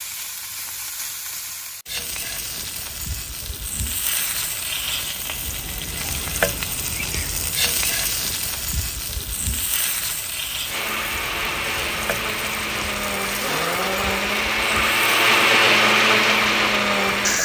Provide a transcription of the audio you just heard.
(no speech)